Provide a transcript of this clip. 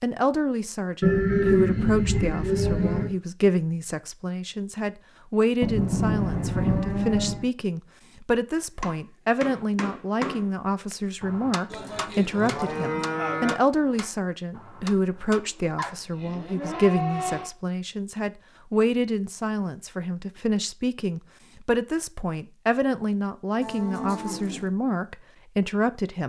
An elderly sergeant who had approached the officer while he was giving these explanations had waited in silence for him to finish speaking, but at this point, evidently not liking the officer's remark, interrupted him. An elderly sergeant who had approached the officer while he was giving these explanations had waited in silence for him to finish speaking, but at this point, evidently not liking the officer's remark, interrupted him.